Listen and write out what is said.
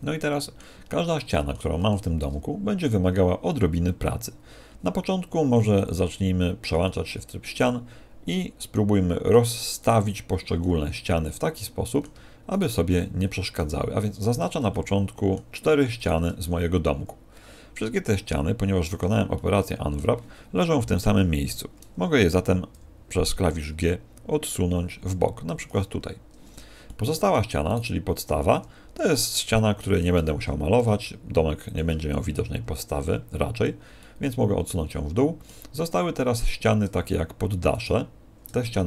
No i teraz każda ściana, którą mam w tym domku, będzie wymagała odrobiny pracy. Na początku może zacznijmy przełączać się w tryb ścian i spróbujmy rozstawić poszczególne ściany w taki sposób, aby sobie nie przeszkadzały. A więc zaznaczę na początku 4 ściany z mojego domku. Wszystkie te ściany, ponieważ wykonałem operację Unwrap, leżą w tym samym miejscu. Mogę je zatem przez klawisz G odsunąć w bok, na przykład tutaj. Pozostała ściana, czyli podstawa, to jest ściana, której nie będę musiał malować, domek nie będzie miał widocznej podstawy raczej, więc mogę odsunąć ją w dół. Zostały teraz ściany takie jak poddasze. Te ściany